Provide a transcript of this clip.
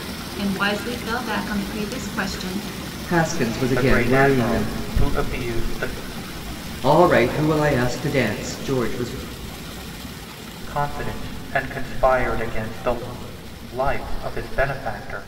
and wisely fell back on the previous question. Haskins was again very young. Who abused. All right, who will I ask to dance? George was confident and conspired against the life of his benefactor.